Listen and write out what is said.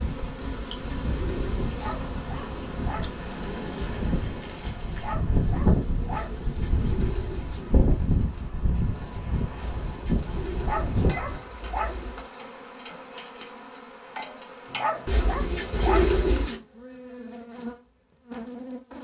(no speech)